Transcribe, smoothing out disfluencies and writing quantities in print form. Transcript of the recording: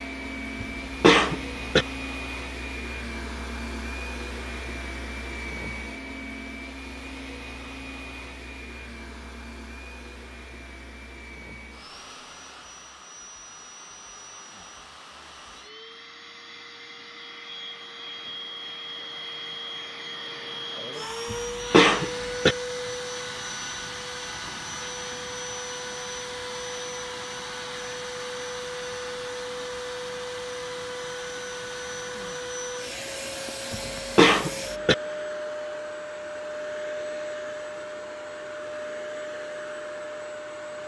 (no speech)